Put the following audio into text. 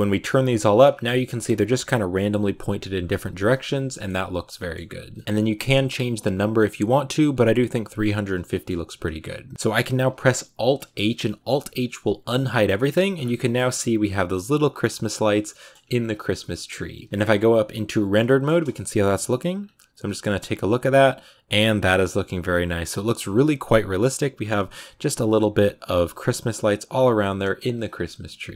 When we turn these all up, now you can see they're just kind of randomly pointed in different directions, and that looks very good. And then you can change the number if you want to, but I do think 350 looks pretty good. So I can now press Alt-H, and Alt-H will unhide everything, and you can now see we have those little Christmas lights in the Christmas tree. And if I go up into rendered mode, we can see how that's looking. So I'm just going to take a look at that, and that is looking very nice. So it looks really quite realistic. We have just a little bit of Christmas lights all around there in the Christmas tree.